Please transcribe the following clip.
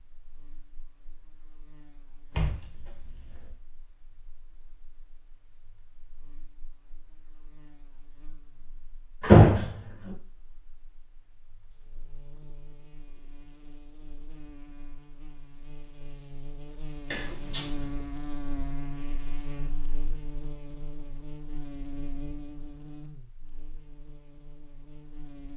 (no speech)